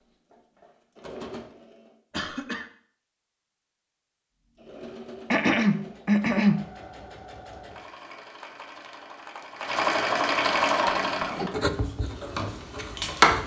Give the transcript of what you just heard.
(no speech)